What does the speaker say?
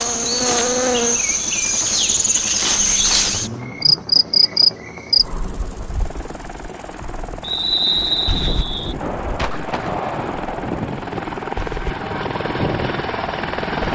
(no speech)